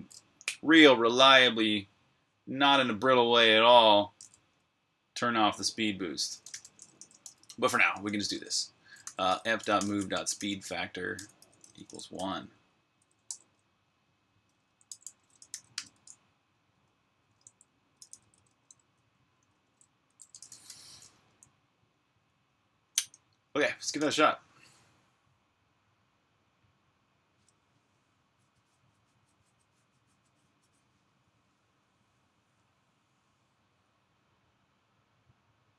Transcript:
real reliably, not in a brittle way at all, turn off the speed boost. But for now, we can just do this. f.move.speed factor equals 1. Okay, let's give that a shot.